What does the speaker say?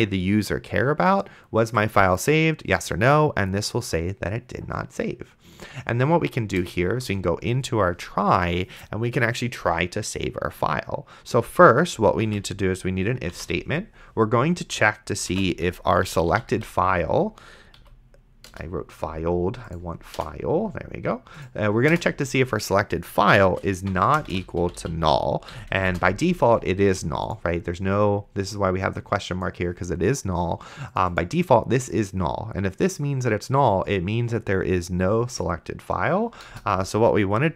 the user care about. Was my file saved? Yes or no? And this will say that it did not save. And then what we can do here is we can go into our try and we can actually try to save our file. So first, what we need to do is we need an if statement. We're going to check to see if our selected file, I wrote filed, I want file, there we go. We're going to check to see if our selected file is not equal to null. And by default, it is null, right? There's no, this is why we have the question mark here, because it is null. By default, this is null. And if this means that it's null, it means that there is no selected file. So what we want to